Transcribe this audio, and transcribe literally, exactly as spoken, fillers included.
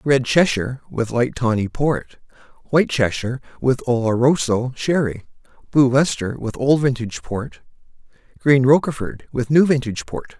Red Cheshire with light tawny port, White Cheshire with Oloroso sherry, Blue Leicester with old vintage port, Green Roquefort with new vintage port.